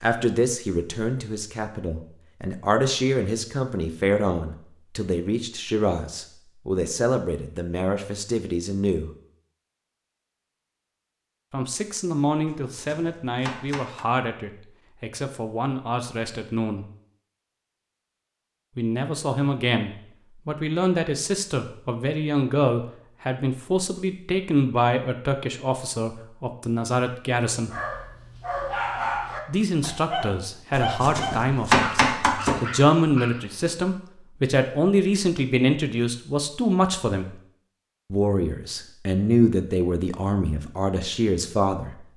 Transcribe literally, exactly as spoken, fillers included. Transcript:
After this he returned to his capital, and Ardashir and his company fared on, till they reached Shiraz, where they celebrated the marriage festivities anew. From six in the morning till seven at night we were hard at it, except for one hour's rest at noon. We never saw him again, but we learned that his sister, a very young girl, had been forcibly taken by a Turkish officer of the Nazaret garrison. These instructors had a hard time of it. The German military system, which had only recently been introduced, was too much for them. Warriors, and knew that they were the army of Ardashir's father,